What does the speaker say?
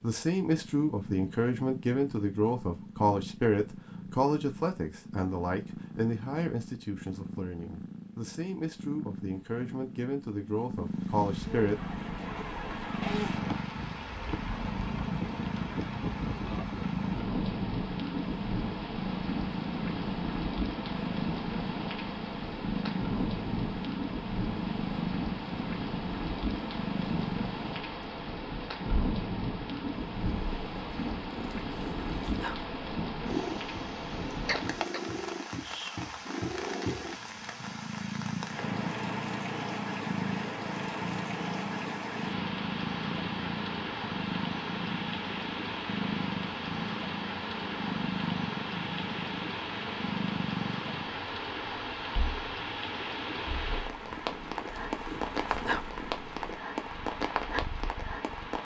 The same is true of the encouragement given to the growth of college spirit, college athletics, and the like in the higher institutions of learning. The same is true of the encouragement given to the growth of college spirit.